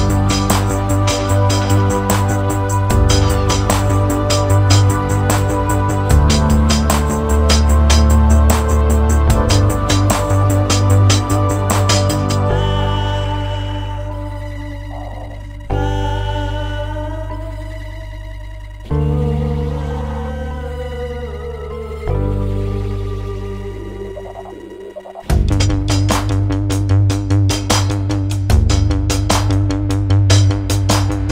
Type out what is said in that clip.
(no speech)